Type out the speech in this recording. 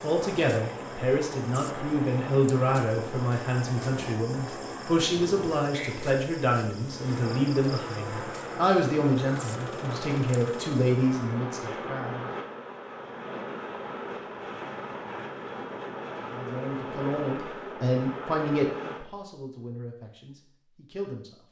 Altogether, Paris did not prove an Eldorado for my handsome countrywoman, for she was obliged to pledge her diamonds and to leave them behind her. I was the only gentleman, who was taking care of 2 ladies in the midst of a crowd. By going to Colombes and finding it impossible to win her affections, he killed himself.